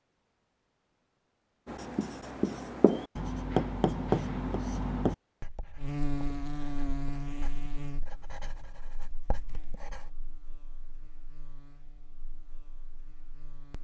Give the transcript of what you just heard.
(no speech)